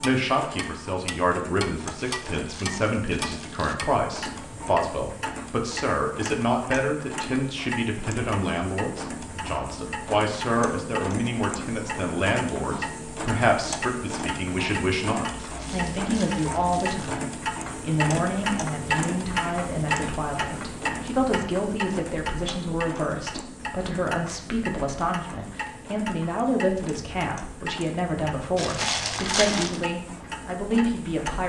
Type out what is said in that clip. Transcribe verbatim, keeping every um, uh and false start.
No shopkeeper sells a yard of ribbon for six pence when seven pence is the current price. Boswell. But, sir, is it not better that tenants should be dependent on landlords? Johnson. Why, sir, as there are many more tenants than landlords, perhaps, strictly speaking, we should wish not. I am thinking of you all the time. In the morning, and at noontide, and at the twilight. She felt as guilty as if their positions were reversed, but to her unspeakable astonishment, Anthony not only lifted his cap, which he had never done before, but said easily, I believe he'd be a pirate.